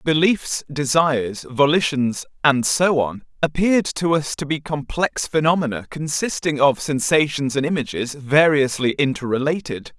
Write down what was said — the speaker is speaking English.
Beliefs, desires, volitions, and so on appeared to us to be complex phenomena consisting of sensations and images variously interrelated,